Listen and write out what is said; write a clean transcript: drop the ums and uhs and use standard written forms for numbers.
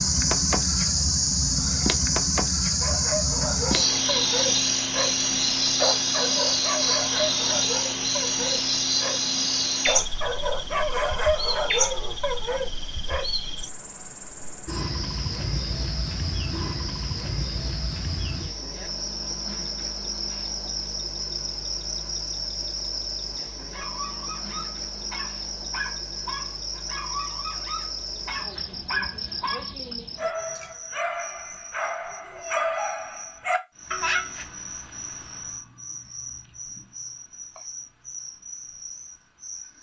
(no speech)